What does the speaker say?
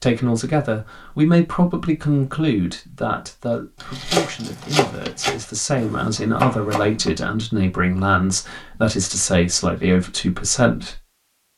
Taken all together, we may probably conclude that the proportion of inverts is the same as in other related and neighbouring lands, that is to say, slightly over 2%.